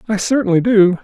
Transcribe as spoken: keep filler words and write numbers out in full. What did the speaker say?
I certainly do.